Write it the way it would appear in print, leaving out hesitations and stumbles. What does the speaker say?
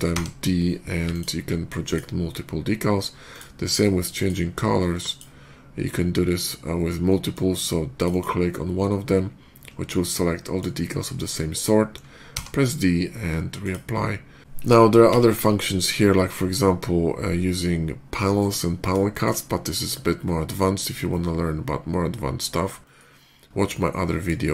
then D, and you can project multiple decals. The same with changing colors. You can do this with multiple, so double click on one of them, which will select all the decals of the same sort. Press D and reapply. Now there are other functions here, like for example using panels and panel cuts, but this is a bit more advanced. If you want to learn about more advanced stuff, watch my other video.